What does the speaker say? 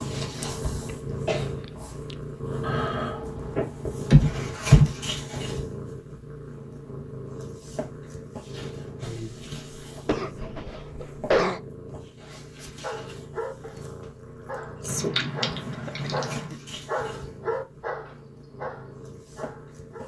(no speech)